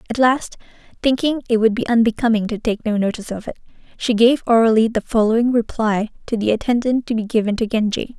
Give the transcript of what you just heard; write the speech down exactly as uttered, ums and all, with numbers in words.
At last, thinking it would be unbecoming to take no notice of it, she gave orally the following reply to the attendant to be given to Genji.